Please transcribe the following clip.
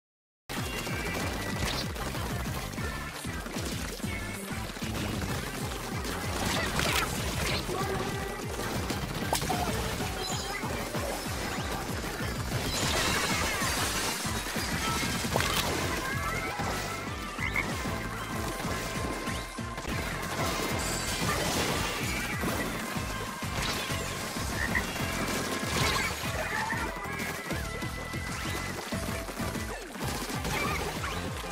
(no speech)